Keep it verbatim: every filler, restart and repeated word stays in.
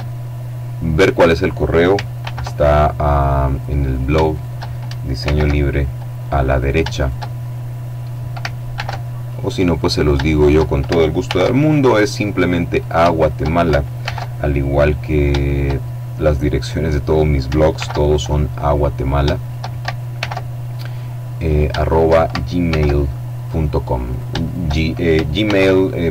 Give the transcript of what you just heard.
ver cuál es el correo. Está uh, en el blog Diseño Libre a la derecha, o si no, pues se los digo yo con todo el gusto del mundo. Es simplemente a Guatemala, al igual que las direcciones de todos mis blogs, todos son a Guatemala, eh, arroba gmail punto com. G, eh, Gmail, eh,